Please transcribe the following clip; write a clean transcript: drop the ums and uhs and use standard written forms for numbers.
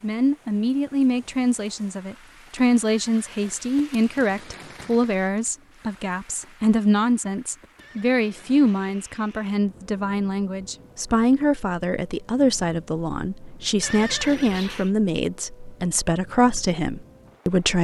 Men immediately make translations of it. Translations hasty, incorrect, full of errors, of gaps, and of nonsense. Very few minds comprehend the divine language. Spying her father at the other side of the lawn, she snatched her hand from the maid's and sped across to him. It would try